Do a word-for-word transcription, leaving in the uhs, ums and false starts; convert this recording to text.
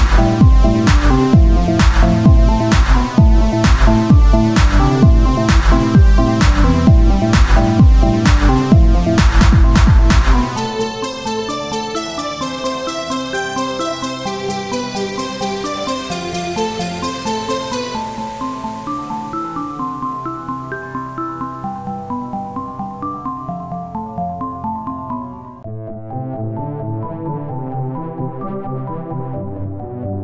(no speech)